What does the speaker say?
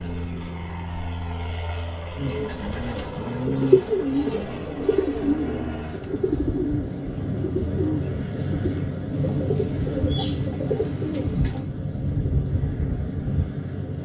(no speech)